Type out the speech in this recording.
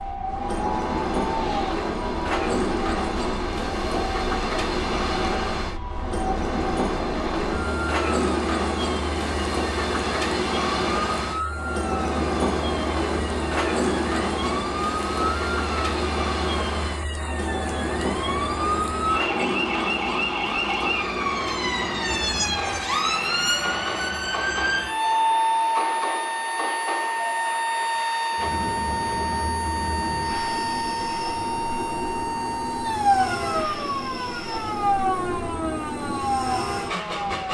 (no speech)